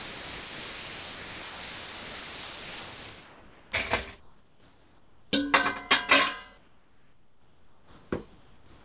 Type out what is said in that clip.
(no speech)